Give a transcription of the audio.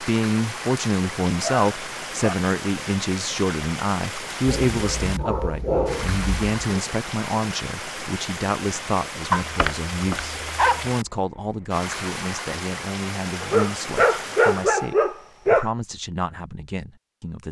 Being, fortunately for himself, 7 or 8 inches shorter than I, he was able to stand upright, and he began to inspect my armchair, which he doubtless thought was meant for his own use. Lawrence called all the gods to witness that he had only had the room swept for my sake. I promised it should not happen again.